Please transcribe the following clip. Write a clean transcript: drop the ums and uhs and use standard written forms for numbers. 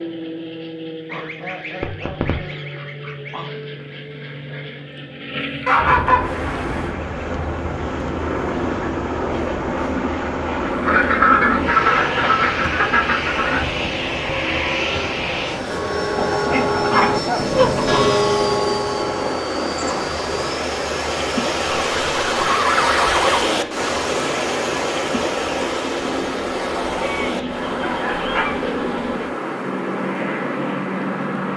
(no speech)